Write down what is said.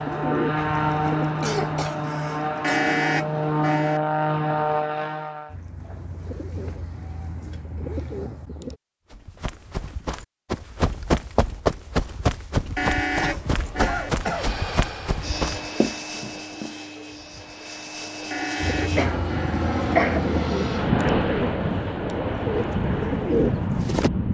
(no speech)